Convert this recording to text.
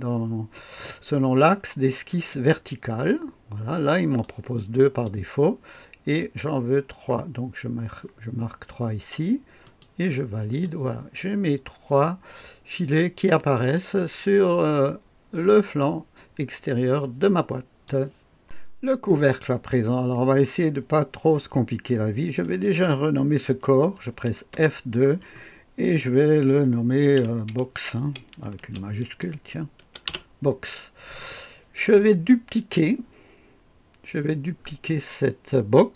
selon l'axe d'esquisse verticale. Voilà, là il m'en propose 2 par défaut et j'en veux 3. Donc je marque 3 ici et je valide. Voilà, j'ai mes 3 filets qui apparaissent sur le flanc extérieur de ma boîte. Le couvercle à présent, alors on va essayer de ne pas trop se compliquer la vie. Je vais déjà renommer ce corps, je presse F2 et je vais le nommer box, hein, avec une majuscule, tiens, box. Je vais dupliquer cette box